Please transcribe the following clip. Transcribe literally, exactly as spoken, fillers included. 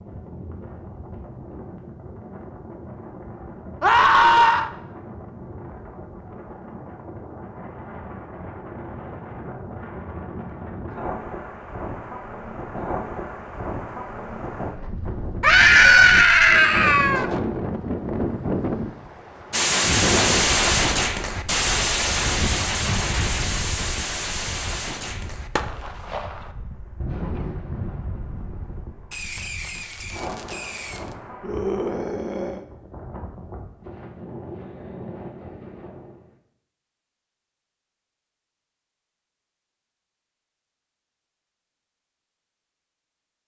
Ah!